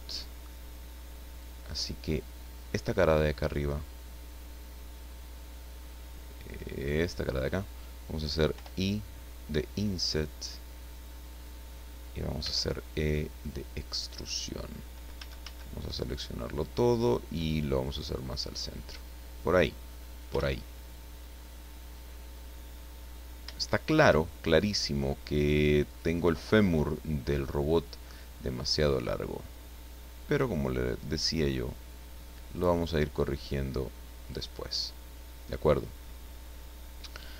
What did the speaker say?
Así que esta cara de acá arriba, esta cara de acá, vamos a hacer I de inset y vamos a hacer E de extrusión. Vamos a seleccionarlo todo y lo vamos a hacer más al centro. Por ahí, por ahí. Está claro, clarísimo, que tengo el fémur del robot demasiado largo. Pero como le decía yo, lo vamos a ir corrigiendo después. ¿De acuerdo?